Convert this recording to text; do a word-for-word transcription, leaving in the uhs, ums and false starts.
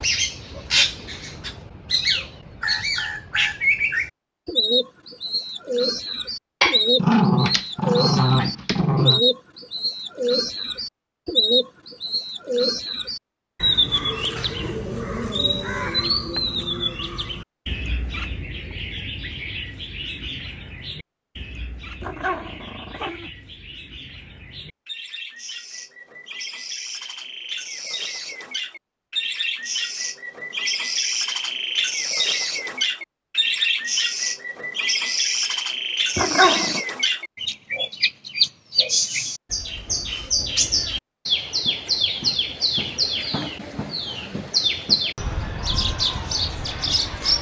(no speech)